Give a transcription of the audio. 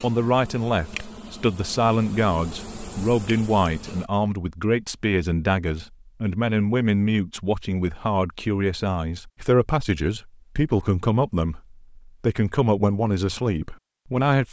On the right and left stood the silent guards, robed in white and armed with great spears and daggers, and men and women mutes watching with hard, curious eyes. If there are passages, people can come up them. They can come up when one is asleep. When I had